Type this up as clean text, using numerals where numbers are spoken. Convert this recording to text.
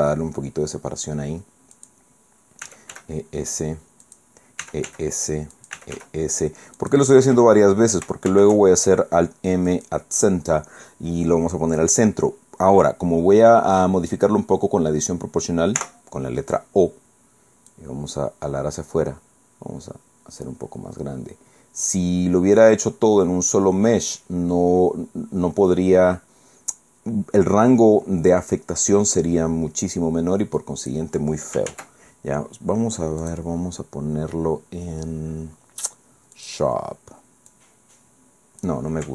darle un poquito de separación ahí. ES. ¿Por qué lo estoy haciendo varias veces? Porque luego voy a hacer Alt M at center y lo vamos a poner al centro. Ahora, como voy a modificarlo un poco con la adición proporcional, con la letra O, y vamos a alar hacia afuera, vamos a hacer un poco más grande. Si lo hubiera hecho todo en un solo mesh, no podría, el rango de afectación sería muchísimo menor y por consiguiente muy feo. Ya, vamos a ver, vamos a ponerlo en Shop. No me gusta.